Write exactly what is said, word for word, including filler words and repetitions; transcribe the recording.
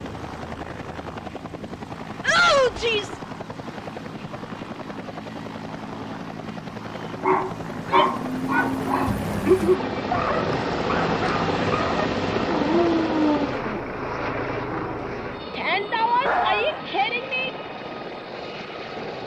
Oh, jeez! Ten dollars? Are you kidding me?